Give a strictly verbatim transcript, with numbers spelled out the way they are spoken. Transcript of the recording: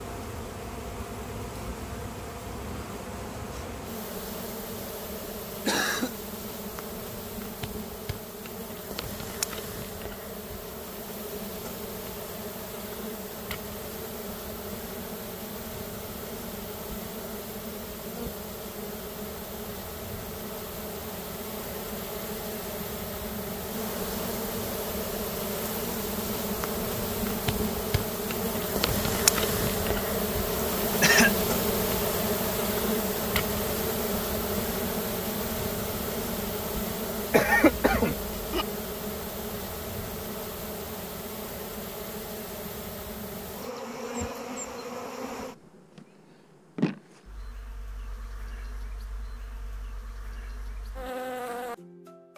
(no speech)